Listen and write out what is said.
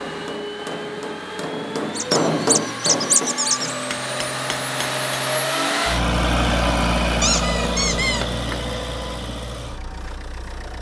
(no speech)